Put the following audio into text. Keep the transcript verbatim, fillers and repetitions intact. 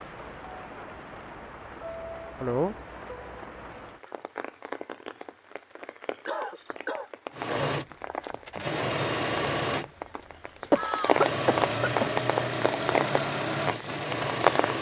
Hallo?